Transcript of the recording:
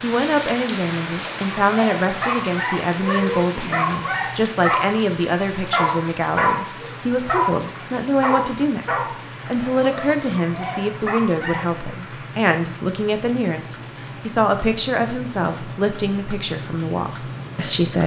He went up and examined it, and found that it rested against the ebony and gold earring, just like any of the other pictures in the gallery. He was puzzled, not knowing what to do next, until it occurred to him to see if the windows would help him. And, looking at the nearest, he saw a picture of himself lifting the picture from the wall. "Yes," she said.